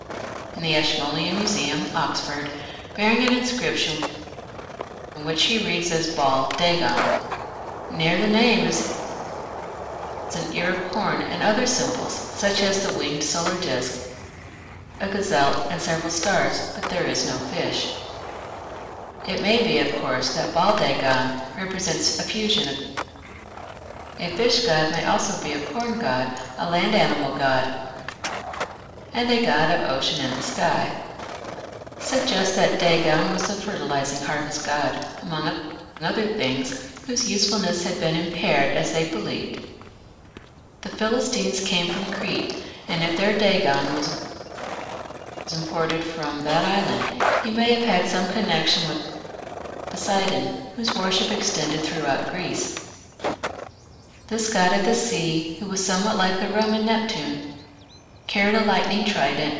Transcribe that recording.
in the Ashmolean Museum, Oxford, bearing an inscription in which he reads as Bal Dagon. Near the name is an ear of corn and other symbols, such as the winged solar disk, a gazelle, and several stars, but there is no fish. It may be, of course, that Bal Dagon represents a fusion of a fish god may also be a corn god, a land animal god, and a god of ocean and the sky. Suggests that Dagon was the fertilizing harvest god, among other things, whose usefulness had been impaired as they believed. The Philistines came from Crete, and if their Dagon was imported from that island, he may have had some connection with Poseidon, whose worship extended throughout Greece. This god of the sea, who was somewhat like the Roman Neptune, carried a lightning trident